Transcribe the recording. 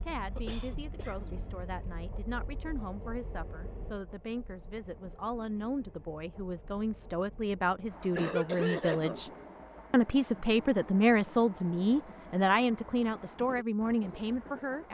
Tad, being busy at the grocery store that night, did not return home for his supper, so that the banker's visit was all unknown to the boy, who was going stoically about his duties over in the village. On a piece of paper that the mayor has sold to me, and that I am to clean out the store every morning in payment for her